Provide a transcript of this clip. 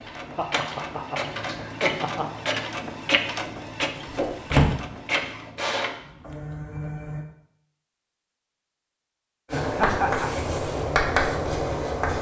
(no speech)